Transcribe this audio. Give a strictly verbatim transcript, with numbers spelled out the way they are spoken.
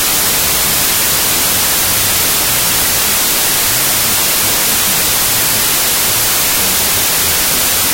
(no speech)